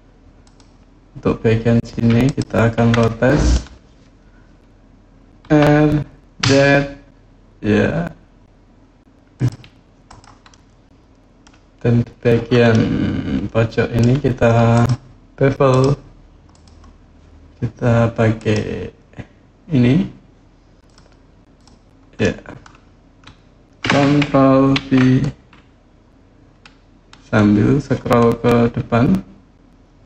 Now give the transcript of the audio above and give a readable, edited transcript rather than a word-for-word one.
Untuk bagian sini kita akan rotes R, Z, ya. Dan di bagian pojok ini kita bevel, kita pakai ini, ya. Ctrl V sambil scroll ke depan.